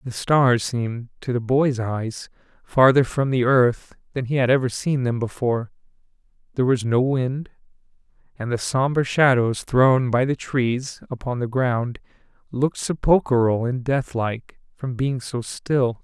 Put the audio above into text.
The stars seemed, to the boy's eyes, farther from the earth than he had ever seen them before. There was no wind, and the somber shadows thrown by the trees upon the ground looked sepulchral and deathlike from being so still.